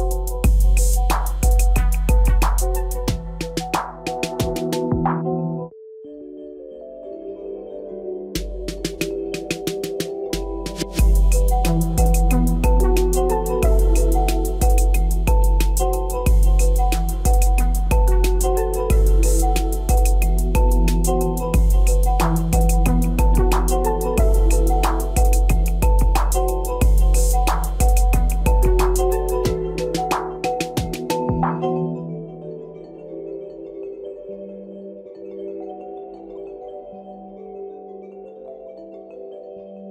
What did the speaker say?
(no speech)